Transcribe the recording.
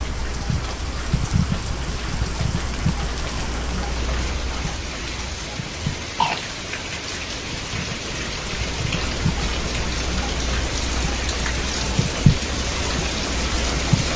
(no speech)